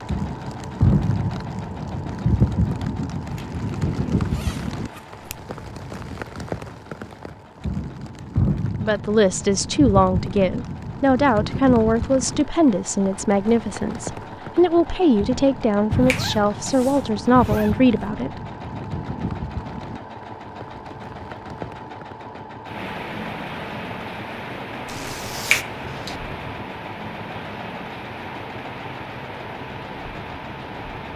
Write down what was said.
But the list is too long to give. No doubt Kenilworth was stupendous in its magnificence, and it will pay you to take down from its shelf Sir Walter's novel and read about it.